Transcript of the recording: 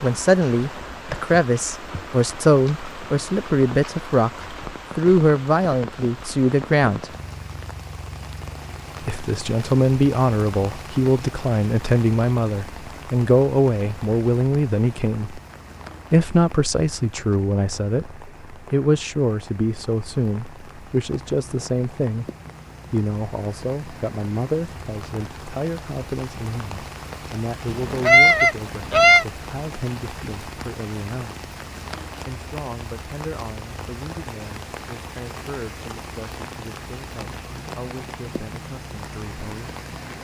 when suddenly a crevice, or stone, or slippery bit of rock threw her violently to the ground. "If this gentleman be honorable, he will decline attending my mother, and go away more willingly than he came." If not precisely true when I said it, it was sure to be so soon, which is just the same thing. You know also that my mother has entire confidence in him, and that it will go near to Gilbert without him to feel for anyone else. In strong but tender arms, the wounded man was transferred from the flesh to the skin couch, on which he had been accustomed to repose.